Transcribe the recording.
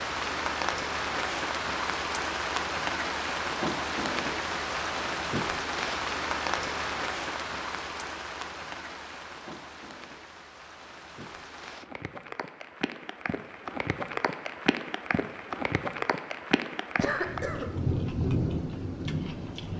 (no speech)